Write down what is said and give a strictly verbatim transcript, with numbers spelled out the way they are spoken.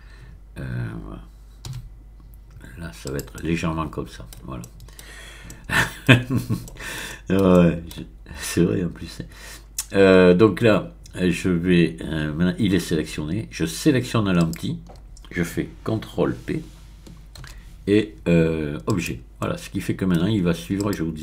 Euh, voilà. Là, ça va être légèrement comme ça. Voilà. Ouais, c'est vrai en plus. Euh, donc là, je vais... Euh, maintenant, il est sélectionné. Je sélectionne la lentille. Je fais contrôle P. Et euh, objet. Voilà, ce qui fait que maintenant, il va suivre, je vous dis,